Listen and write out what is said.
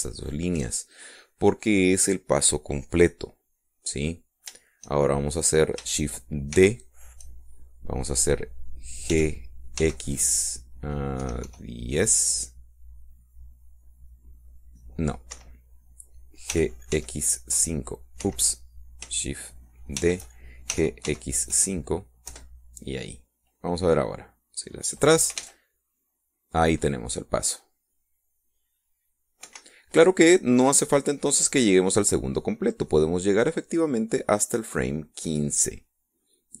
estas dos líneas, porque es el paso completo, ¿sí? Ahora vamos a hacer Shift D, vamos a hacer GX 10, no, GX5, ups, Shift D, GX5, y ahí. Vamos a ver ahora, seguir hacia atrás, ahí tenemos el paso. Claro que no hace falta entonces que lleguemos al segundo completo, podemos llegar efectivamente hasta el frame 15.